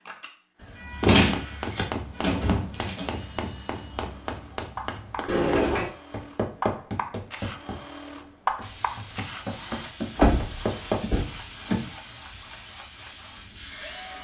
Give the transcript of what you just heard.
(no speech)